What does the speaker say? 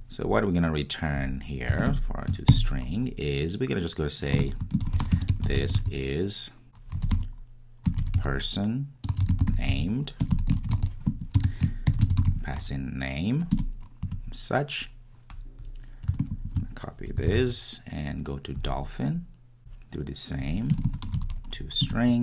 So what we're going to return here for our toString is we're going to just go to say this is person named, pass in name, such. Copy this and go to dolphin, do the same, toString.